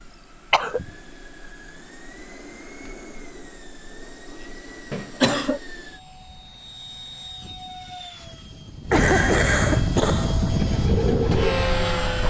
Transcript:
(no speech)